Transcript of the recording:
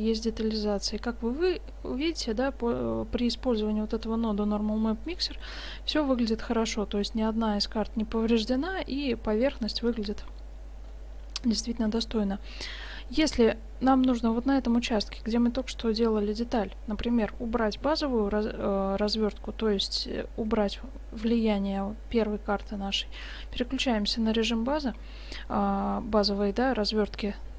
есть детализация. Как вы увидите, да, при использовании вот этого нода Normal Map Mixer все выглядит хорошо, то есть ни одна из карт не повреждена и поверхность выглядит действительно достойно. Если нам нужно вот на этом участке, где мы только что делали деталь, например, убрать базовую развертку, то есть убрать влияние первой карты нашей, переключаемся на режим базовой, да, развертки